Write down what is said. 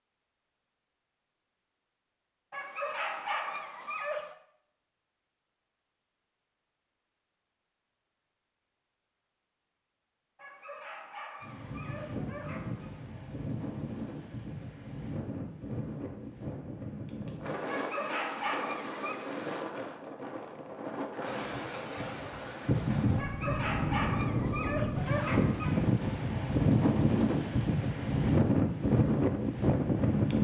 (no speech)